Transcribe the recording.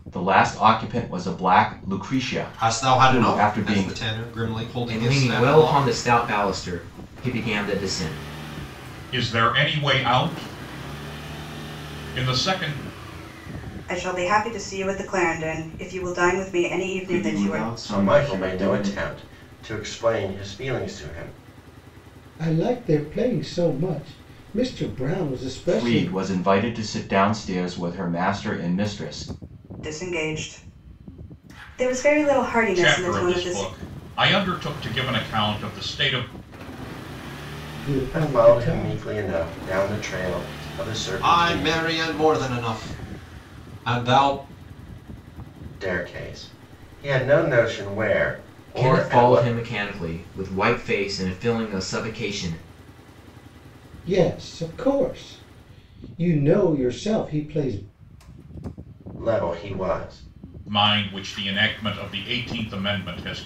The last occupant was a black Lucretia. Hast thou had enough? After being the tanner, grimly holding and leaning well upon the stout baluster, he began the descent. Is there any way out? In the second... I shall be happy to see you at the Clarendon, if you will dine with me any evening that you are... Sir Michael made no attempt to explain his feelings to him. I like their playing so much. Mr. Brown was especially... Freed was invited to sit downstairs with her master and mistress. Disengaged. There was very little heartiness in the tone of this book. I undertook to give an account of the state of... I followed him meekly enough down the trail of the serpent. Aye, marry, and more than enough. And thou... Staircase. He had no notion where... Kenneth followed him mechanically, with white face and a feeling of suffocation. Yes, of course. You know yourself he plays... Level he was. Mind which the enactment of the 18th Amendment has